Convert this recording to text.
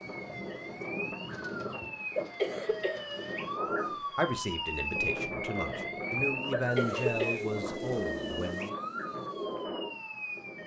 I received an invitation to luncheon. You know, Evangel was old when...